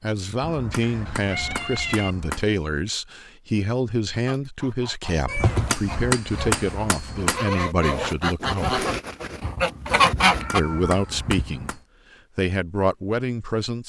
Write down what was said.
As Valentin passed Christian the tailor's, he held his hand to his cap, prepared to take it off if anybody should look out. Without speaking, they had brought wedding presents